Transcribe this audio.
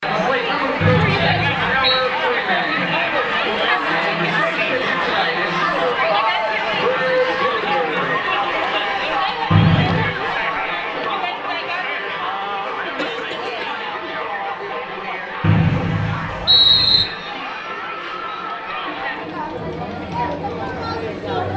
(no speech)